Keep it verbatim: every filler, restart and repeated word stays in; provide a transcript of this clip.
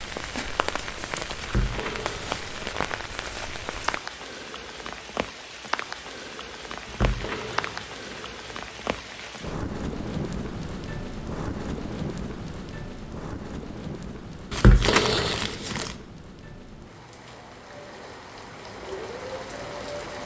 (no speech)